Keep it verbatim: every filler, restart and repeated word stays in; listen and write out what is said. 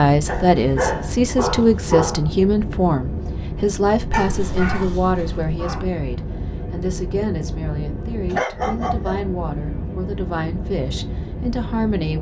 that is, ceases to exist in human form, his life passes into the waters where he is buried, and this again is merely a theory to bring the divine water or the divine fish into harmony